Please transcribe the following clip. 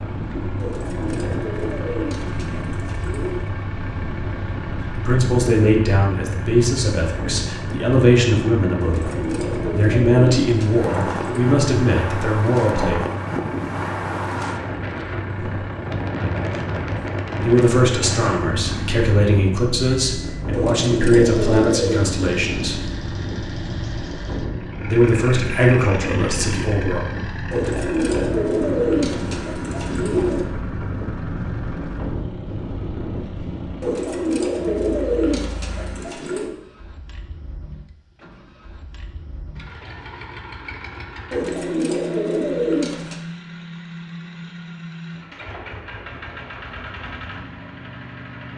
The principles they laid down as the basis of ethics, the elevation of women above men, their humanity in war, we must admit that their moral play. They were the first astronomers, calculating eclipses and watching the periods of planets and constellations. They were the first agriculturalists of the Old World.